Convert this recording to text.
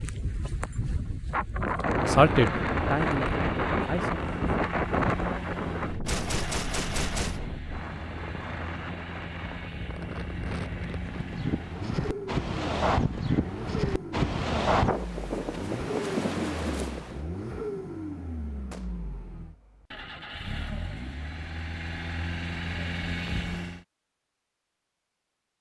Salted. I see.